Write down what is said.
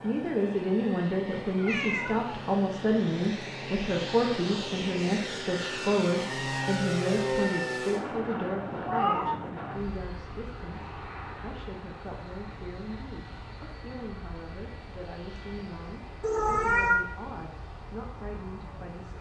Neither is it any wonder that when Lucy stopped almost suddenly, with her forefeet and her neck stretched forward, and her nose pointed straight for the door of the cottage at 3 yards distance, I should have felt very queer indeed. Feeling, however, that I was doing wrong, it was odd, not frightened by this